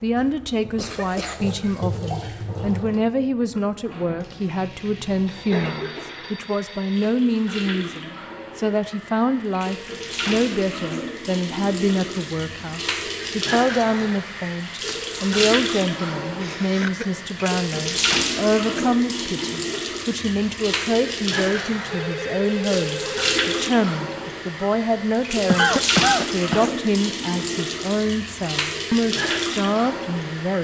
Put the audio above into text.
The undertaker's wife beat him often, and whenever he was not at work he had to attend funerals, which was by no means amusing, so that he found life no better than it had been at the workhouse. He fell down in a faint, and the old gentleman, whose name was Mr. Brownlow, overcome with pity, put him into a coach and drove him to his own home, determined, if the boy had no parents, to adopt him as his own son. Almost starved and very